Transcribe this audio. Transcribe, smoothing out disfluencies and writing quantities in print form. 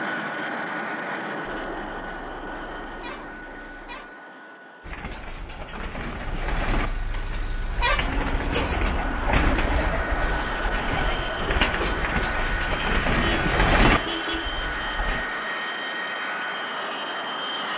(no speech)